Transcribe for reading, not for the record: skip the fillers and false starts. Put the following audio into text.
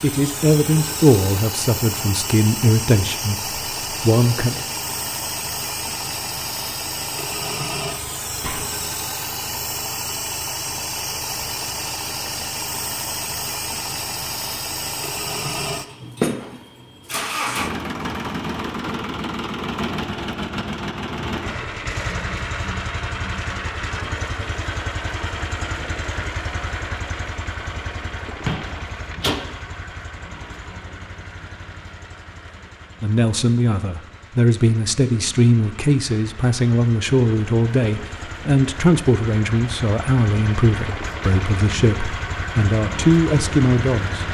It is evident all have suffered from skin irritation. One cannot. And Nelson the other. There has been a steady stream of cases passing along the shore route all day, and transport arrangements are hourly improving. Rope of the ship, and our 2 Eskimo dogs.